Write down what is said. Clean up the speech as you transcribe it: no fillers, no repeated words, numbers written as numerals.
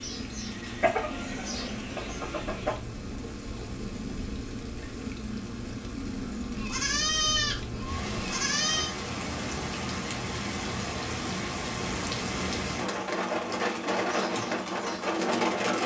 (no speech)